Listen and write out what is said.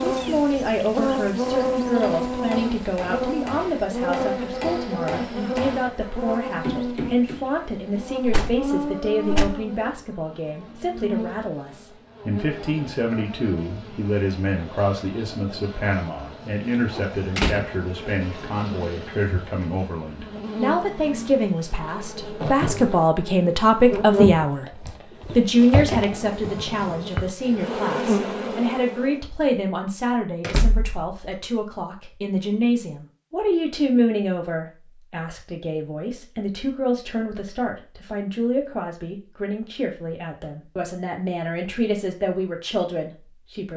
This morning I overheard certain girls planning to go out to the Omnibus House after school tomorrow and dig out the poor hatchet, and flaunt it in the seniors' faces the day of the opening basketball game, simply to rattle us. In 1572, he led his men across the Isthmus of Panama and intercepted and captured a Spanish convoy of treasure coming overland. Now that Thanksgiving was past, basketball became the topic of the hour. The juniors had accepted the challenge of the senior class and had agreed to play them on Saturday, December 12th at 2 o'clock in the gymnasium. "What are you two mooning over?" asked a gay voice, and the two girls turned with a start to find Julia Crosby grinning cheerfully at them. "To us in that manner and treat us as though we were children," she